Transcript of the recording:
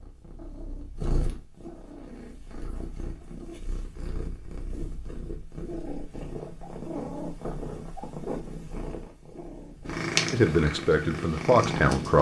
It had been expected from the Foxtown crop.